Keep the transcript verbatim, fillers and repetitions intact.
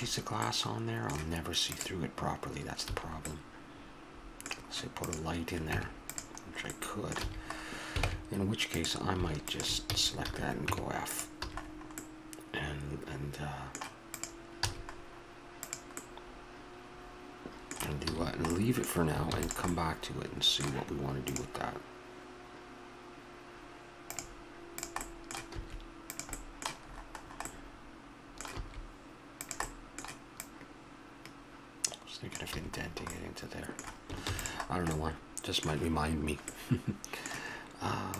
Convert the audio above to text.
piece of glass on there, I'll never see through it properly. That's the problem. So put a light in there, which I could. In which case, I might just select that and go F. And and uh, and do what? And leave it for now, and come back to it and see what we want to do with that. Thinking of indenting it into there. I don't know why. Just might remind me. uh,